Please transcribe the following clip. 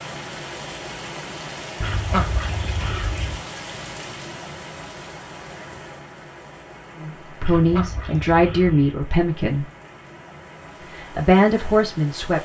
ponies, and dried deer meat or pemmican. A band of horsemen swept